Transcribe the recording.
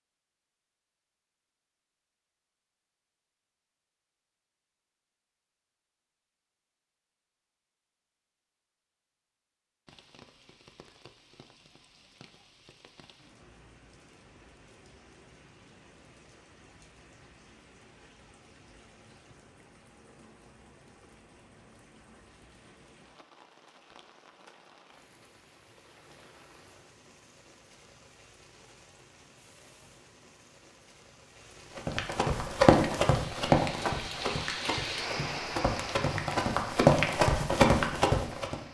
(no speech)